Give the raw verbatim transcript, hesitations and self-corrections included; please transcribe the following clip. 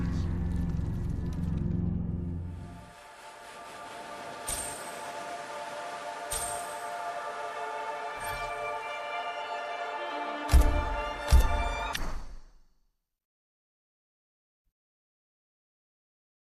(no speech)